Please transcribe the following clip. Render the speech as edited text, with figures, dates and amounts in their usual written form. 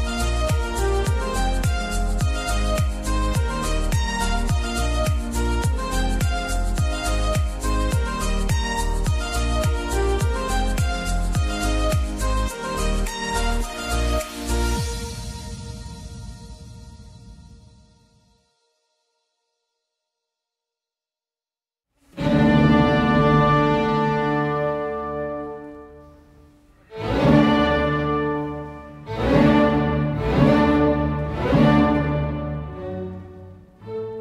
(no speech)